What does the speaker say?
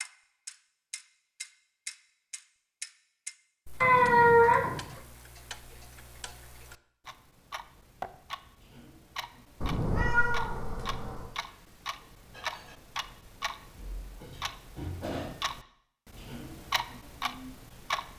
(no speech)